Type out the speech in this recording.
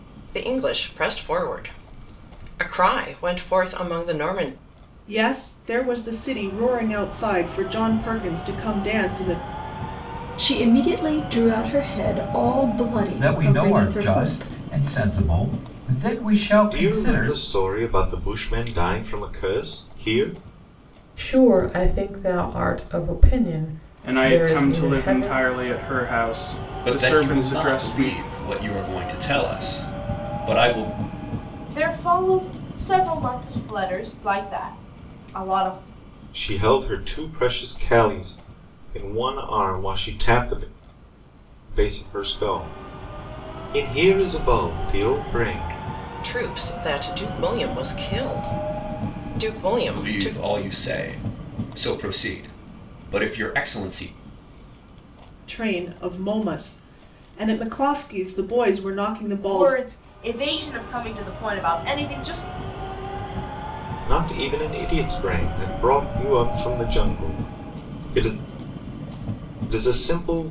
The English pressed forward. A cry went forth among the Norman. Yes, there was the city roaring outside for John Perkins to come dance in the... She immediately drew out her head, all bloody. That we know are just and sensible, then we shall consider... Do you remember the story about the Bushmen dying from a curse here? Sure, I think thou art of opinion. And I had come to live entirely at her house. But the servants addressed me. What you are going to tell us. But I will... There followed several months of letters like that. A lot of... She held her 2 precious callies in one arm while she tapped the base of her skull. In here is above the old brain. Troops that Duke William was killed. Duke William... Believe all you say. So proceed. But if your excellency... Train of Momus. And at McCloskey's the boys were knocking the balls... Words, evasion of coming to the point about anything, just... Not even an idiot's brain that brought you up from the jungle. It is a simple